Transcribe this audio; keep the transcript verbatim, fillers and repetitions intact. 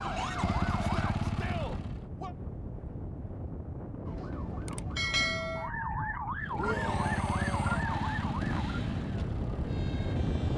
(no speech)